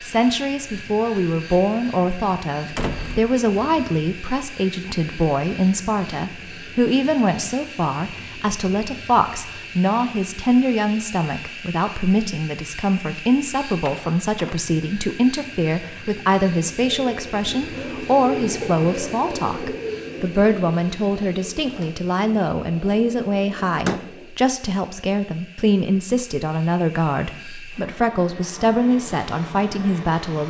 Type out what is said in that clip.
Centuries before we were born or thought of, there was a widely press-agented boy in Sparta who even went so far as to let a fox gnaw his tender young stomach without permitting the discomfort inseparable from such a proceeding to interfere with either his facial expression or his flow of small talk. The Bird Woman told her distinctly to lie low and blaze away high, just to help scare them. Clean insisted on another guard, but Freckles was stubbornly set on fighting his battle alone.